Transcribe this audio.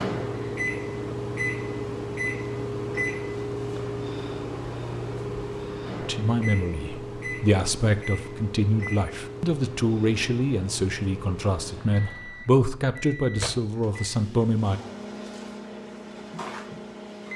In my memory, the aspect of continued life of the two racially and socially contrasted men, both captured by the silver of the St. Pomimai.